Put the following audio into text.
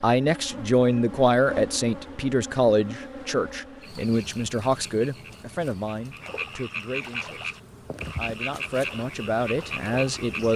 I next joined the choir at St. Peter's College Church, in which Mr. Hawksgood, a friend of mine, took great interest. I did not fret much about it, as it was